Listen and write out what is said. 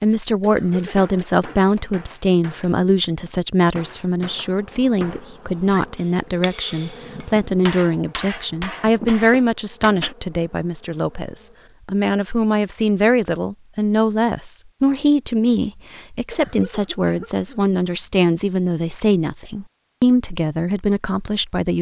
and Mr. Wharton had felt himself bound to abstain from allusion to such matters from an assured feeling that he could not, in that direction, plant an enduring objection. "I have been very much astonished to-day by Mr. Lopez, a man of whom I have seen very little, and no less." "Nor he to me, except in such words as one understands even though they say nothing." Team together had been accomplished by the